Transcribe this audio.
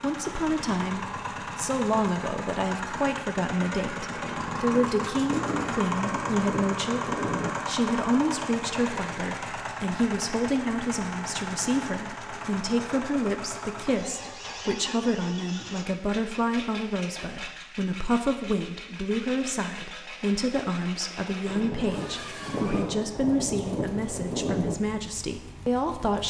Once upon a time, so long ago that I have quite forgotten the date, there lived a king and queen who had no children. She had almost reached her father, and he was holding out his arms to receive her and take from her lips the kiss which hovered on them like a butterfly on a rosebud, when a puff of wind blew her aside into the arms of a young page who had just been receiving a message from His Majesty. They all thought